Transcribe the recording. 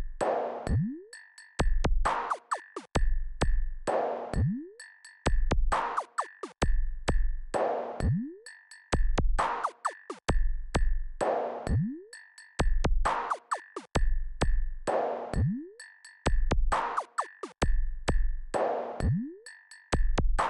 (no speech)